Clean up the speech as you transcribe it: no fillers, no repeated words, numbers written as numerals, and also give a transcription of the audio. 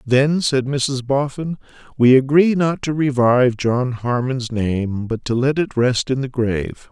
"Then," said Mrs. Boffin, "we agree not to revive John Harmon's name, but to let it rest in the grave."